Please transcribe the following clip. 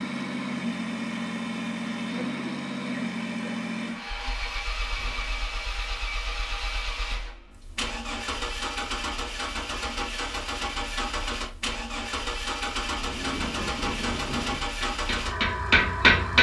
(no speech)